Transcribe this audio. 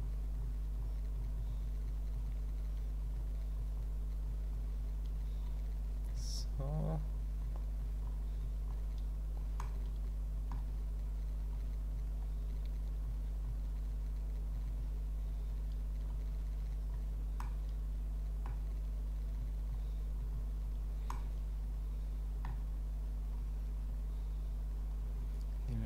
So.